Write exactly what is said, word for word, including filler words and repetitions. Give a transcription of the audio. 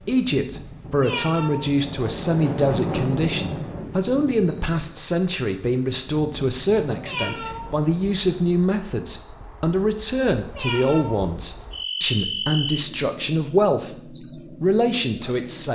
Egypt, for a time reduced to a semi-desert condition, has only in the past century been restored to a certain extent by the use of new methods and a return to the old ones, and destruction of wealth, relation to its